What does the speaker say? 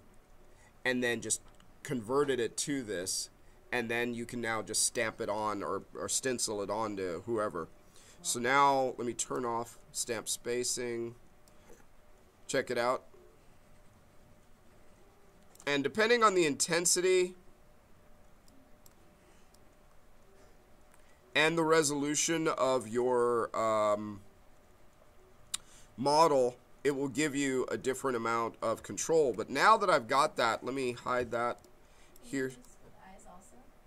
and then just converted it to this, and then you can now just stamp it on or stencil it on to whoever. So now let me turn off stamp spacing. Check it out. And depending on the intensity and the resolution of your model, it will give you a different amount of control. But now that I've got that, let me hide that here.